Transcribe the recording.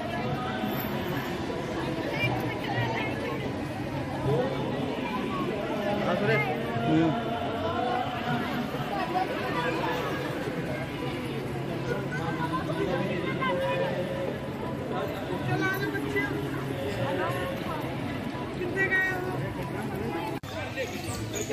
(no speech)